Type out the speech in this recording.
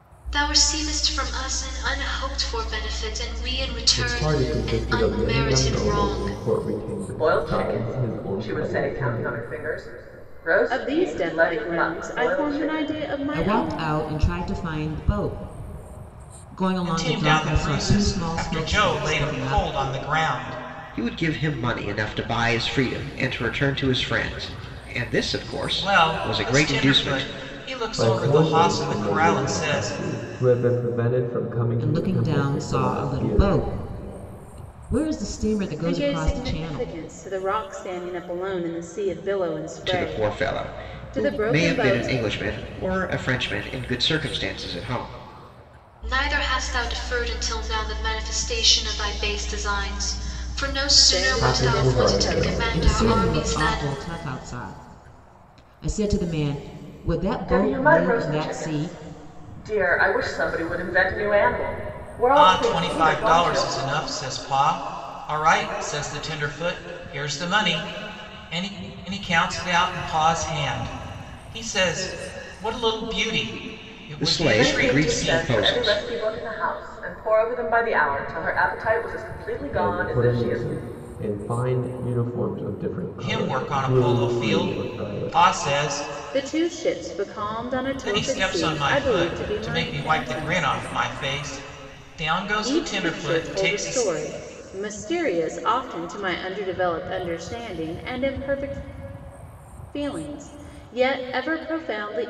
Thou receivest from us an unhoped-for benefit, and we in return an unmerited wrong. Spoiled chickens, she would say, counting on her fingers. Roast of these dead-like limbs, I formed an idea of my own. I walked out and tried to find the boat. Going along the dock, I saw two small after Joe laid him cold on the ground. He would give him money enough to buy his freedom and to return to his friends. And this, of course, was a great inducement. He looks over the hoss in the corral and says, "Who have been prevented from coming." And looking down, saw a little boat. Where is the steamer that goes across the channel? To the rock standing up alone in the sea of billow and spray. To the poor fellow, who may have been an Englishman or a Frenchman in good circumstances at home. Neither hast thou deferred until now the manifestation of thy base designs, for no sooner wert thou appointed to command our armies than... tough outside. I said to the man, "Would that boat move in that sea?" Dear, I wish somebody would invent a new animal. $25 is enough, says Pa. All right, says the tenderfoot, here's the money. And he counts it out in Pa's hand. He says, "What a little beauty." The slave agreed to the proposals. Every book in the house and pour over them by the hour until her appetite was as completely gone as if she is in fine uniforms of different colors. Him work on a polo field. Pa says, the two ships becalmed on a torpid sea. Then he steps on my foot to make me wipe the grin off my face. Down goes the tenderfoot, takes a story, mysterious often to my underdeveloped understanding and imperfect feelings, yet ever profoundly